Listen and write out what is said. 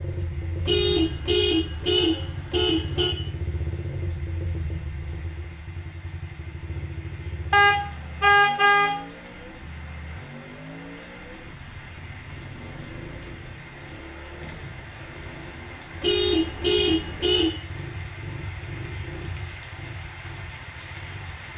(no speech)